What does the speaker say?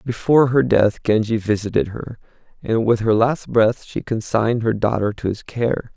Before her death, Genji visited her, and with her last breath, she consigned her daughter to his care.